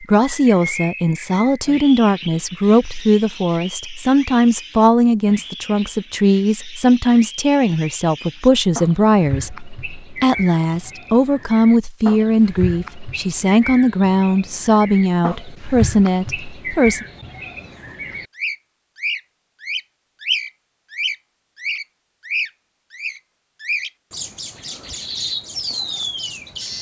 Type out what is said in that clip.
Graciosa, in solitude and darkness, groped through the forest, sometimes falling against the trunks of trees, sometimes tearing herself with bushes and briars. At last, overcome with fear and grief, she sank on the ground, sobbing out, "Percinet, Percinet."